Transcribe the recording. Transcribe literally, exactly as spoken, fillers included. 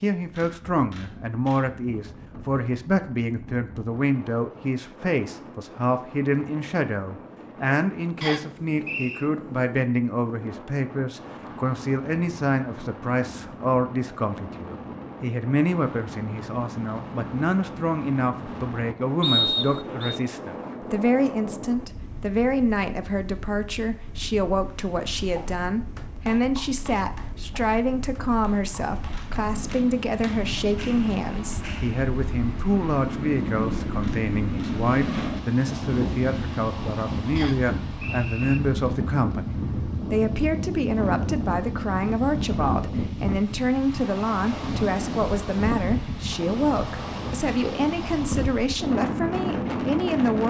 Here he felt stronger and more at ease, for his back being turned to the window, his face was half hidden in shadow, and in case of need he could, by bending over his papers, conceal any sign of surprise or discomfiture. He had many weapons in his arsenal, but none strong enough to break a woman's dogged resistance. The very instant, the very night of her departure, she awoke to what she had done, and then she sat, striving to calm herself, clasping together her shaking hands. He had with him two large vehicles containing his wife, the necessary theatrical paraphernalia, and the members of the company. They appeared to be interrupted by the crying of Archibald, and then turning to the lawn to ask what was the matter, she awoke. "Have you any consideration left for me? Any in the world?"